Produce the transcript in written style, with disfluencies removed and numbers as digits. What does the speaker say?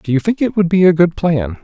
Do you think it would be a good plan?